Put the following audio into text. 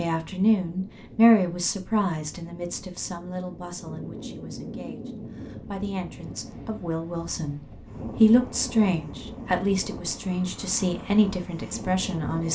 afternoon, Mary was surprised in the midst of some little bustle in which she was engaged by the entrance of Will Wilson. He looked strange, at least it was strange to see any different expression on his